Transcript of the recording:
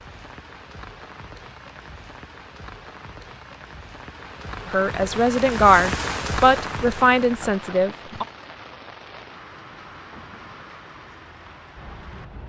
her as resident guard, but refined and sensitive.